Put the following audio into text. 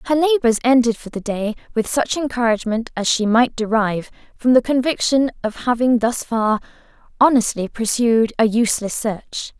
Her labours ended for the day with such encouragement as she might derive from the conviction of having thus far honestly pursued a useless search.